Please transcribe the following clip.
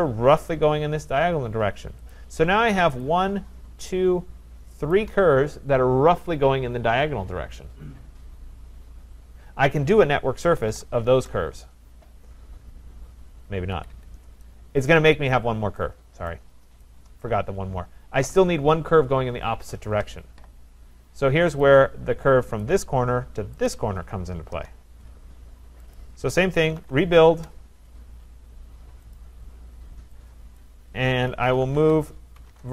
roughly going in this diagonal direction. So now I have 1, 2, 3 curves that are roughly going in the diagonal direction. I can do a network surface of those curves. Maybe not. It's going to make me have one more curve. Sorry. Forgot the one more. I still need one curve going in the opposite direction. So here's where the curve from this corner to this corner comes into play. So same thing, rebuild. And I will move